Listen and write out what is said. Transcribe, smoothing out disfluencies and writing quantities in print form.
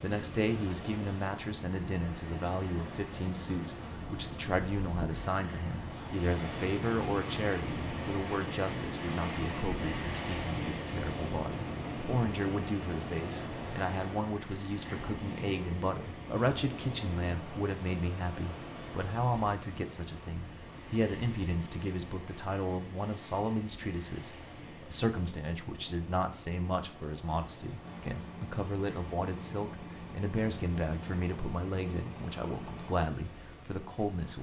The next day, he was given a mattress and a dinner to the value of 15 sous, which the tribunal had assigned to him, either as a favor or a charity, for the word justice would not be appropriate in speaking of this terrible body. Porringer would do for the vase, and I had one which was used for cooking eggs and butter. A wretched kitchen lamp would have made me happy, but how am I to get such a thing? He had the impudence to give his book the title of one of Solomon's treatises, a circumstance which does not say much for his modesty. Again, a coverlet of wadded silk, and a bearskin bag for me to put my legs in, which I welcomed gladly, for the coldness